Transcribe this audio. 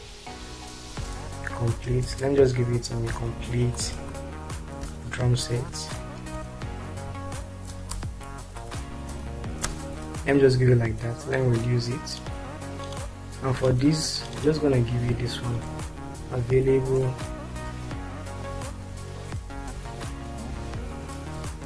complete. Let me just give it a complete drum set. Let me just give it like that. Let me reduce it. And for this, I'm just gonna give you this one, available